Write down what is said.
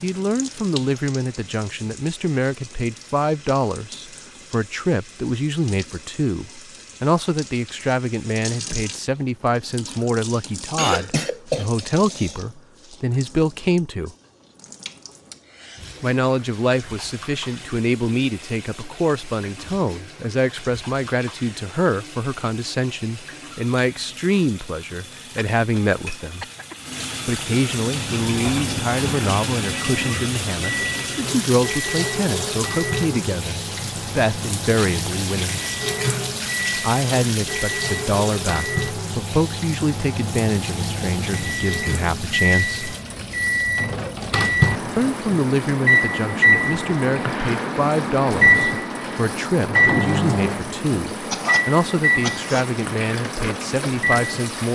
He learned from the liveryman at the junction that Mr. Merrick had paid $5 for a trip that was usually made for 2, and also that the extravagant man had paid 75 cents more to Lucky Todd, the hotel keeper, than his bill came to. My knowledge of life was sufficient to enable me to take up a corresponding tone as I expressed my gratitude to her for her condescension and my extreme pleasure at having met with them. But occasionally, when Louise, tired of her novel and her cushions in the hammock, the 2 girls would play tennis or croquet together, Beth invariably winning. I hadn't expected $1 back, but folks usually take advantage of a stranger who gives them half a chance. I learned from the liveryman at the junction that Mr. Merrick had paid $5 for a trip that was usually made for 2, and also that the extravagant man had paid 75 cents more